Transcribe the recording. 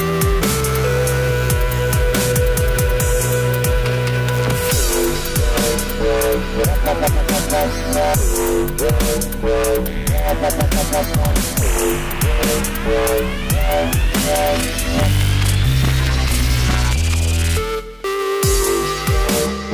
(no speech)